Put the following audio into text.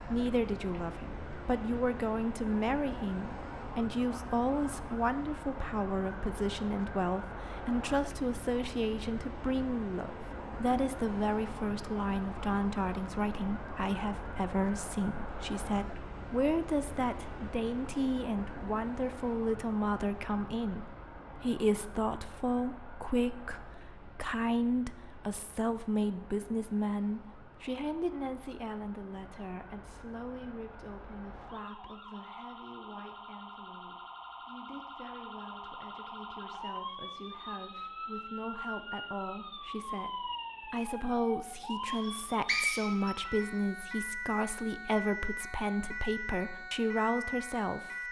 Neither did you love him, but you were going to marry him and use all his wonderful power of position and wealth and trust to association to bring love. That is the very first line of John Jardin's writing I have ever seen, she said. Where does that dainty and wonderful little mother come in? He is thoughtful, quick, kind, a self-made businessman. She handed Nancy Ellen the letter and slowly ripped open the flap of the heavy white envelope. You did very well to educate yourself as you have, with no help at all, she said. I suppose he transacts so much business he scarcely ever puts pen to paper. She roused herself